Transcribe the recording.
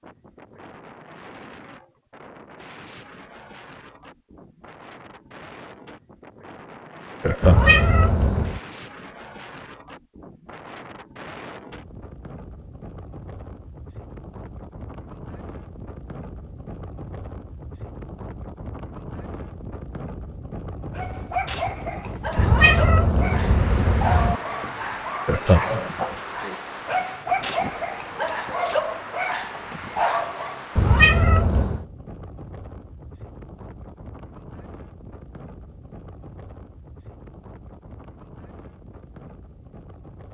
(no speech)